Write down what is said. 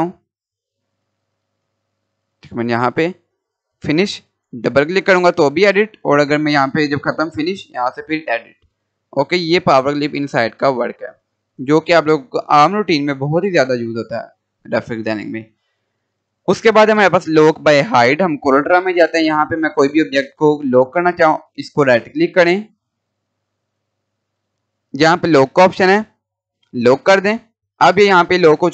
ठीक है, मैंने यहाँ पे फिनिश डबल क्लिक करूंगा तो भी एडिट, और अगर मैं यहाँ पे जब खत्म फिनिश यहाँ से फिर एडिट। ओके, ये पावर ग्लिफ इनसाइड का वर्क है जो कि आप लोगों को आम रूटीन में बहुत ही ज़्यादा यूज होता है ग्राफिक डिजाइनिंग में। उसके बाद हमारे पास लॉक बाय हाइड, हम कोलोरेडोरा में जाते हैं। यहाँ पे मैं कोई भी ऑब्जेक्ट को लॉक करना चाहूँ, इसको राइट क्लिक करें, यहाँ पे लॉक का ऑप्शन है, लॉक कर दें। अब ये यहाँ पे लॉक हो